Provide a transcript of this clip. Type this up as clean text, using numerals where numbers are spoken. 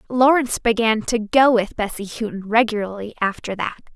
Lawrence began to go with Bessie Houghton regularly after that.